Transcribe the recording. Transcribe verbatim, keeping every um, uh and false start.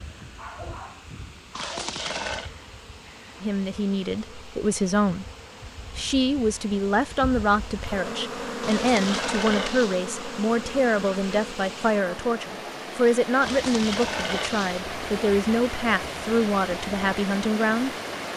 Him that he needed, it was his own. She was to be left on the rock to perish, an end to one of her race more terrible than death by fire or torture. For is it not written in the book of the tribe that there is no path through water to the happy hunting ground?